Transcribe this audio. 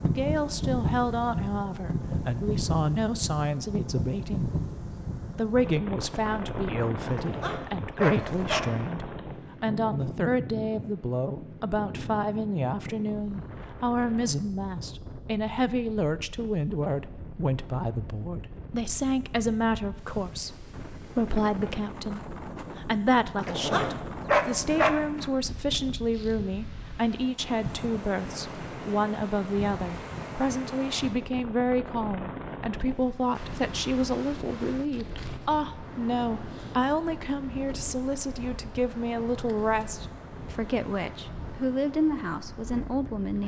The gale still held on, however, and we saw no signs of its abating. The rigging was found to be ill fitted and greatly strained, and on the 3rd day of the blow, about 5 in the afternoon, our mizzen-mast, in a heavy lurch to windward, went by the board." "They sank as a matter of course," replied the captain, "and that like a shot. The staterooms were sufficiently roomy, and each had 2 berths, one above the other. Presently she became very calm, and people thought that she was a little relieved. 'Ah, no, I only come here to solicit you to give me a little rest.'" Forget which, who lived in the house, was an old woman named